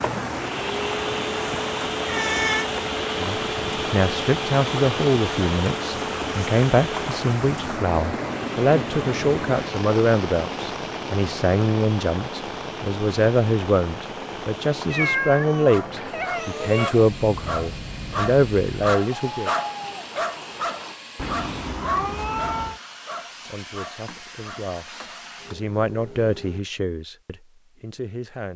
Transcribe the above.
Now slipped out of the hall a few minutes and came back with some wheat flour. The lad took a short cut to Muddy Roundabouts, and he sang and jumped, as was ever his wont, but just as he sprang and leaped, he came to a bog hole, and over it lay a little gig. On to a tuft of grass, that he might not dirty his shoes. Into his hand